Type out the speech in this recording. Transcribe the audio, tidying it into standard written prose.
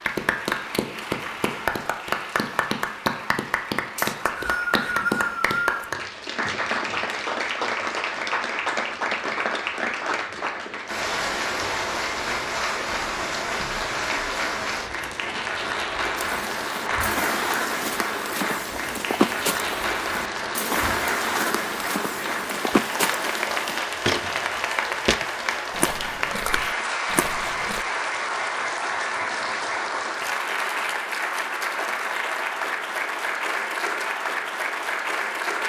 (no speech)